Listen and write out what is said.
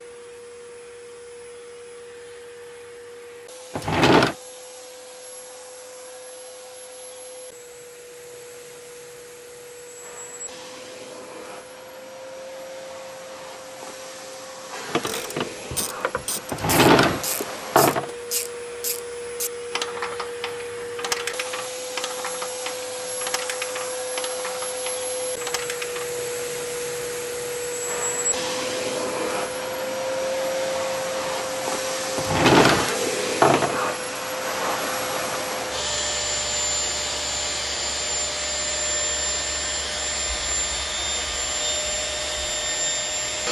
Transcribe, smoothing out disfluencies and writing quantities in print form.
(no speech)